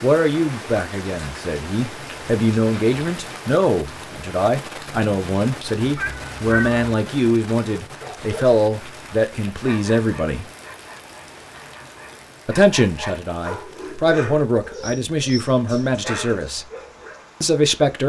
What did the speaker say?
"What are you back again?" said he. "Have you no engagement?" "No," answered I. "I know of one," said he, "where a man like you is wanted, a fellow that can please everybody." "Attention!" shouted I. "Private Hornibrook, I dismiss you from Her Majesty's service." "Of a spectre?"